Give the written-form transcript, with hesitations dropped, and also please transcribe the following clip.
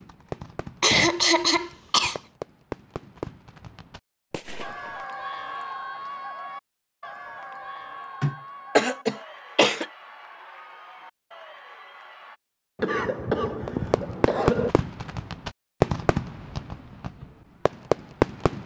(no speech)